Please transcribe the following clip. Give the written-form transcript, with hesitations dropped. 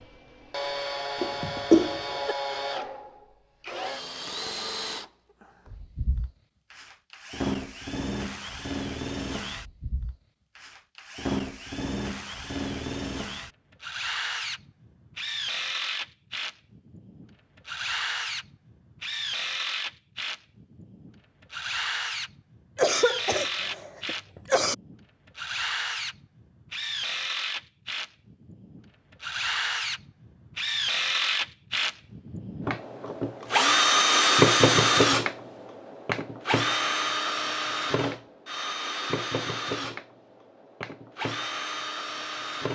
(no speech)